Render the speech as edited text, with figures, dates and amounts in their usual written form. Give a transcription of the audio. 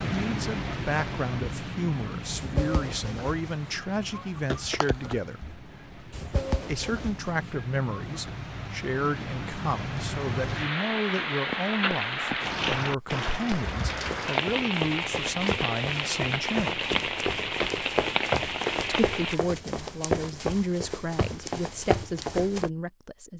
needs a background of humorous, wearisome, or even tragic events shared together. A certain tract of memories shared in common, so that you know that your own life and your companions have really moved for some time in the same channel. Swiftly toward him along those dangerous crags, with steps as bold and reckless as